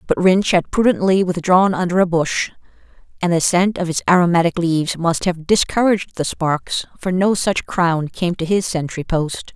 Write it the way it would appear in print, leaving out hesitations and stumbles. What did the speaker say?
but Rinch had prudently withdrawn under a bush, and the scent of its aromatic leaves must have discouraged the sparks, for no such crown came to his sentry post.